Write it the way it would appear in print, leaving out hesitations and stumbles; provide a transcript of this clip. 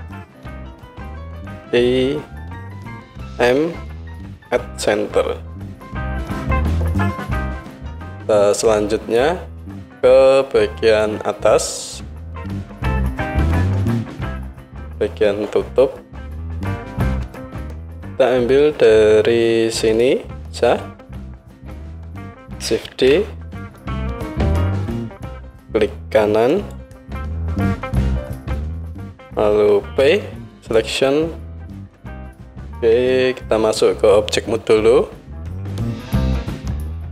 IM at center. Nah, selanjutnya ke bagian atas, bagian tutup, kita ambil dari sini bisa, Shift D, klik kanan, lalu P, selection. Oke, kita masuk ke objek modulo.